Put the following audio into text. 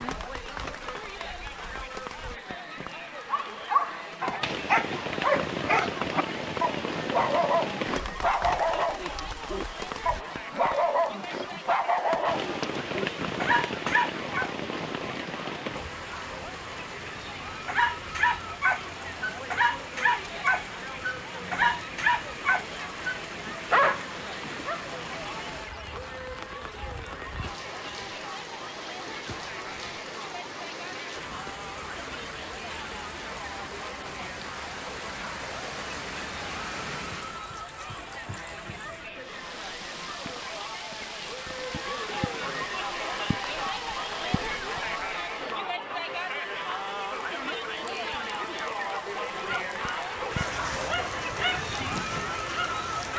(no speech)